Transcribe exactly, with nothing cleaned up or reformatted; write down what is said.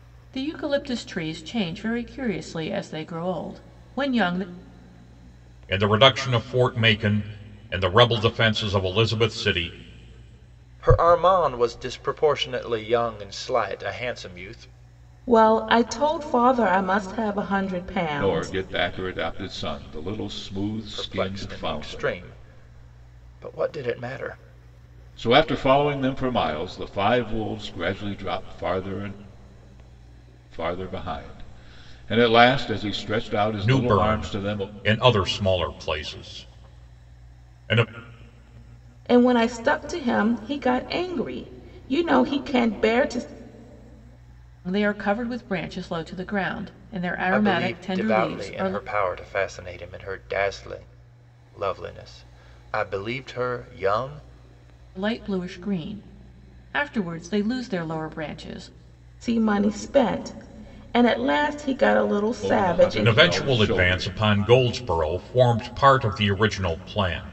The eucalyptus trees change very curiously as they grow old. When young, and the reduction of Fort Macon and the rebel defenses of Elizabeth City. Her Armand was disproportionately young and slight, a handsome youth. Well, I told father I must have a hundred pounds. Nor get back her adopted son, the little smooth-skinned fountain. Extreme. But what did it matter? So after following them for miles, the five wolves gradually dropped farther and farther behind. And at last, as he stretched out his New little Bern, arms to them, and other smaller places. And, a and when I stuck to him, he got angry. You know, he can't bear to... They are covered with branches low to the ground, and their aromatic, tender leaves are... I believed devoutly in her power to fascinate him, in her dazzling loveliness. I believed her young, light bluish green. Afterwards, they lose their lower branches. See money spent. And at last he got a little savage. An eventual advance upon Goldsboro formed part of the original plan.